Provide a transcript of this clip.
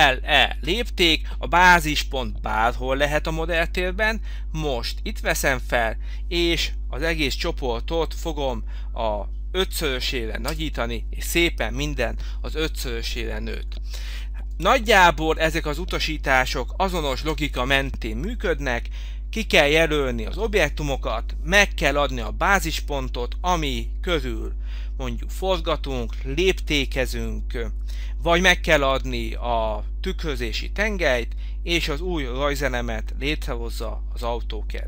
L-E lépték, a bázispont bárhol lehet a modelltérben, most itt veszem fel, és az egész csoportot fogom a 5-szörösére nagyítani, és szépen minden az 5-szörösére nőtt. Nagyjából ezek az utasítások azonos logika mentén működnek, ki kell jelölni az objektumokat, meg kell adni a bázispontot, ami körül mondjuk forgatunk, léptékezünk, vagy meg kell adni a tükrözési tengelyt, és az új rajzelemet létrehozza az AutoCAD.